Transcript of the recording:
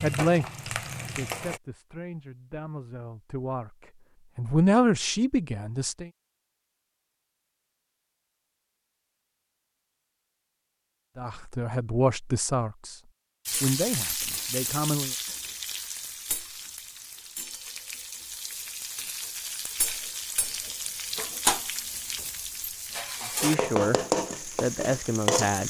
At length they set the stranger damosel to work, and whenever she began the stain Dachter had washed the sarks. When they happened, they commonly seashore that the Eskimos had.